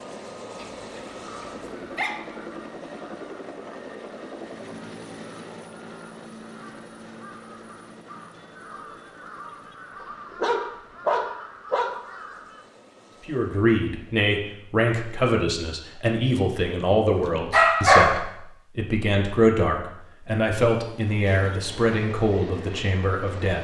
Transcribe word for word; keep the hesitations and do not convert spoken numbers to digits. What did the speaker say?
Pure greed, nay, rank covetousness, an evil thing in all the world. It began to grow dark, and I felt in the air the spreading cold of the chamber of death.